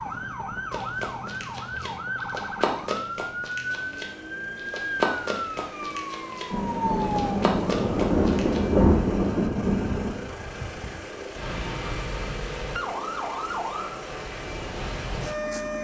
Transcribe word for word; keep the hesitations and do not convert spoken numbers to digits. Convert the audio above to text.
(no speech)